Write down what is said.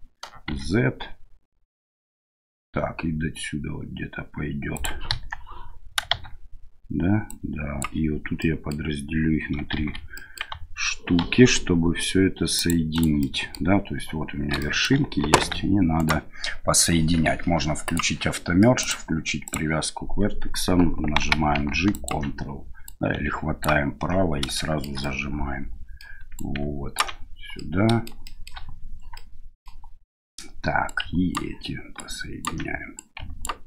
Z. Так, и до сюда вот где-то пойдет. Да, да. И вот тут я подразделю их на 3 штуки, чтобы все это соединить. Да, то есть вот у меня вершинки есть, и надо посоединять. Можно включить автомердж, включить привязку к вертексам. Нажимаем G, Ctrl. Да, или хватаем право и сразу зажимаем. Вот. Сюда. Так, и эти посоединяем.